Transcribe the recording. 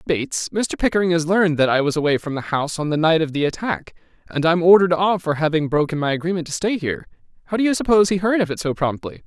Bates, Mr. Pickering has learned that I was away from the house on the night of the attack, and I'm ordered off for having broken my agreement to stay here. How do you suppose he heard of it so promptly?